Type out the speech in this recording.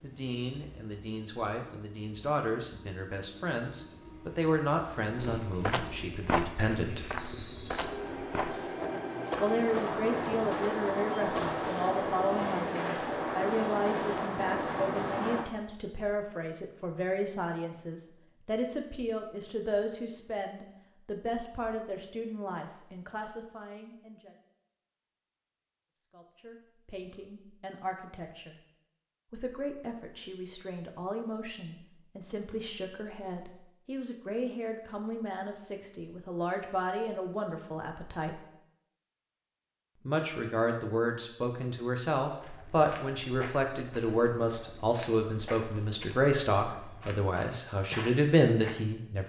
The dean and the dean's wife and the dean's daughters had been her best friends, but they were not friends on whom she could be dependent. While there is a great deal of literary reference in all the following entries, I realized looking back over many attempts to paraphrase it for various audiences, that its appeal is to those who spend the best part of their student life in classifying and judging sculpture, painting, and architecture. With a great effort she restrained all emotion and simply shook her head. He was a gray-haired, comely man of 60 with a large body and a wonderful appetite. Much regard the word spoken to herself, but when she reflected that a word must also have been spoken to Mr. Greystock, otherwise how should it have been that he never